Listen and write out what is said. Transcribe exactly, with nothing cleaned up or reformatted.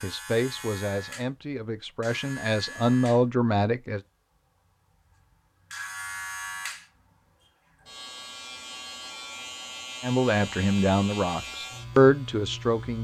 His face was as empty of expression, as unmelodramatic as ambled after him down the rocks, spurred to a stroking